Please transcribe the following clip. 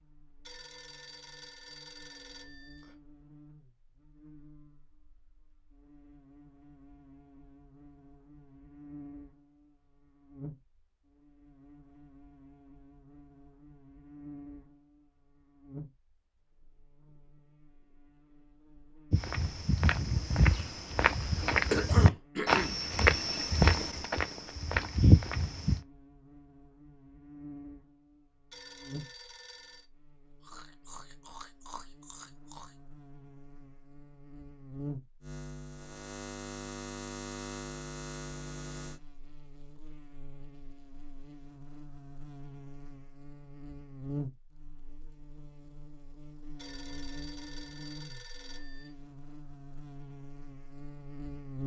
(no speech)